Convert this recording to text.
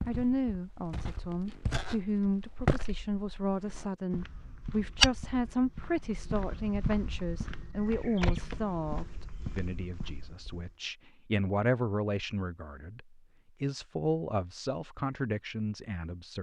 "I don't know," answered Tom, to whom the proposition was rather sudden. "We've just had some pretty startling adventures, and we're almost starved." The divinity of Jesus, which, in whatever relation regarded, is full of self-contradictions and absurdities.